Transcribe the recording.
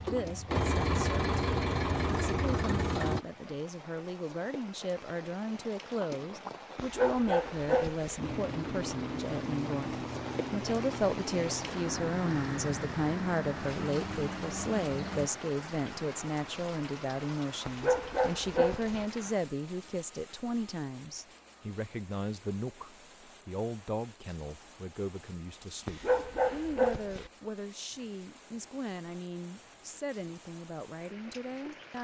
This with some certainty, possibly from the thought that the days of her legal guardianship are drawing to a close, which will make her a less important personage at Llangorren. Matilda felt the tears suffuse her own eyes as the kind heart of her late faithful slave thus gave vent to its natural and devout emotions, and she gave her hand to Zebby, who kissed it 20 times. He recognized the nook, the old dog kennel where Govicum used to sleep. Only whether she, Miss Gwen, said anything about writing today?